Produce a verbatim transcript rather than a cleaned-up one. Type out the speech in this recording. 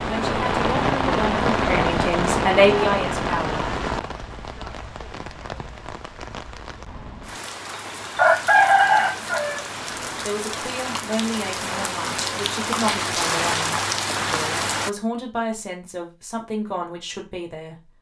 When she had to walk on the line of prayer meetings and A B I S power. There was a clear, lonely ache in her heart which she could not explain alone. It was haunted by a sense of something gone which should be there.